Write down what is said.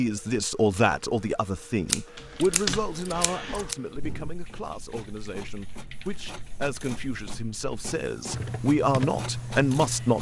is this or that or the other thing would result in our ultimately becoming a class organization, which, as Confucius himself says, we are not and must not